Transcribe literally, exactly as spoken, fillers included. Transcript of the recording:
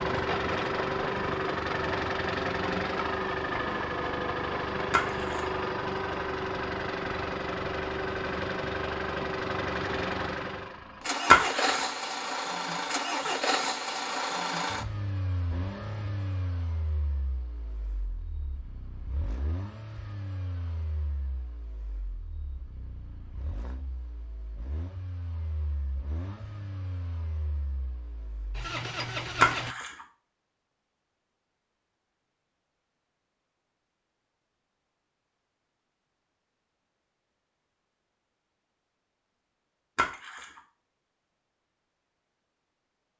(no speech)